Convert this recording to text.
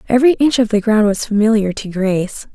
Every inch of the ground was familiar to Grace.